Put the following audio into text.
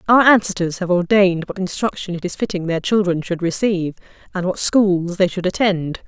Our ancestors have ordained what instruction it is fitting their children should receive, and what schools they should attend.